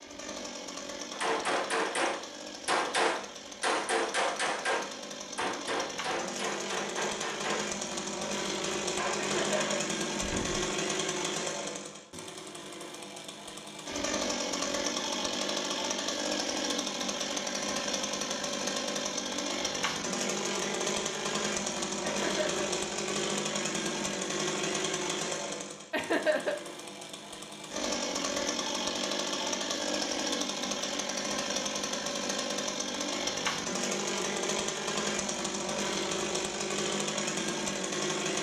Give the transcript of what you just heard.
(no speech)